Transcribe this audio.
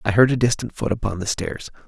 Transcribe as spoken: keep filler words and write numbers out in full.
I heard a distant foot upon the stairs.